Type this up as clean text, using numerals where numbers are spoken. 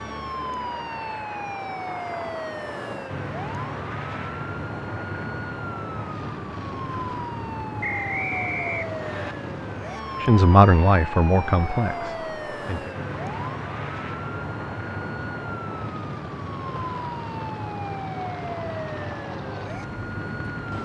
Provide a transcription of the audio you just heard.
Of modern life are more complex.